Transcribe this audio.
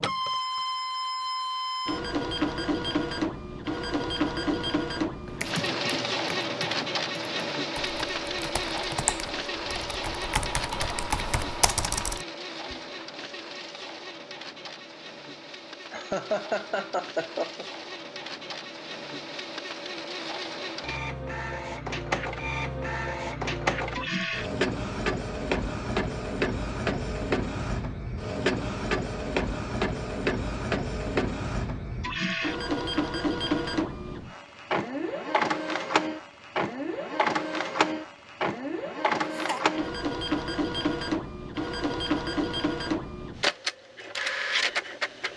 (no speech)